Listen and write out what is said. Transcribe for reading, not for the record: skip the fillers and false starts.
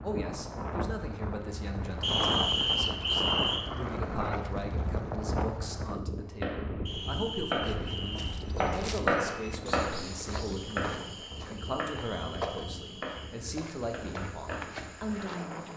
Oh, yes, there's nothing here but this young gentleman's apartment, so to say, bringing a pile of ragged countless books onto the table. I hope you'll forgive me for a moment. Nevertheless, Grace was a pretty, simple-looking woman, and clung to her ally closely, and seemed to like being fondled. Undoubtedly.